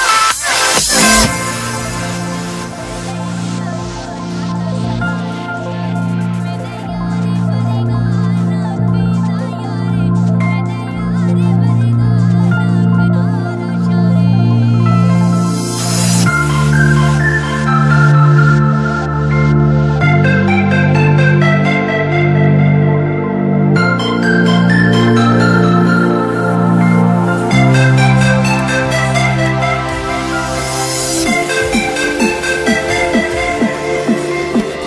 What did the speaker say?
(no speech)